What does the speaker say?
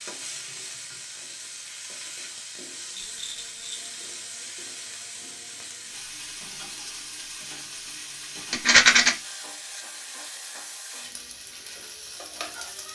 (no speech)